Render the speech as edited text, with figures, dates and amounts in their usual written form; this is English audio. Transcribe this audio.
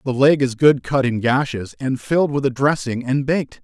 The leg is good cut in gashes and filled with a dressing and baked.